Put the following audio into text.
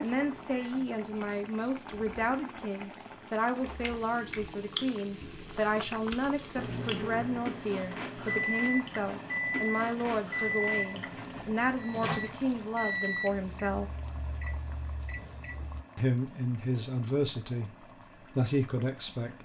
And then say ye unto my most redoubted king, that I will say largely for the queen, that I shall none accept for dread nor fear, but the king himself, and my lord Sir Gawain, and that is more for the king's love than for himself. Him in his adversity, that he could expect